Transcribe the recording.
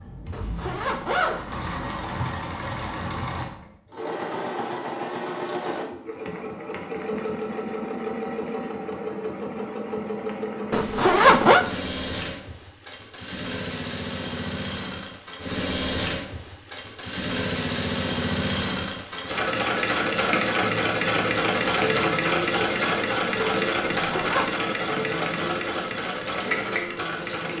(no speech)